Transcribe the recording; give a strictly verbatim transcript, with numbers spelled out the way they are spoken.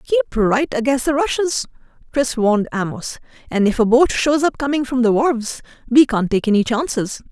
Keep right against the rushes, Triss warned Amos, and if a boat shows up coming from the wharves, we can't take any chances.